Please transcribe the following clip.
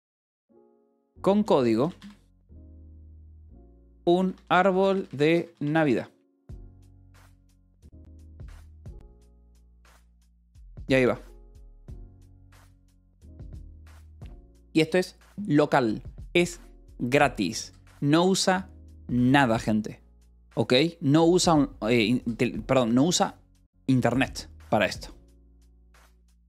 con código un árbol de Navidad. Y ahí va. Y esto es local. Es gratis. No usa nada, gente. ¿Ok? No usa, no usa internet para esto.